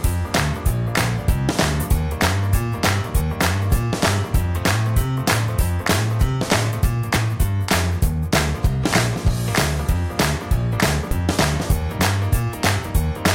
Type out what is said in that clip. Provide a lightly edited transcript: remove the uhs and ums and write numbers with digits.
(no speech)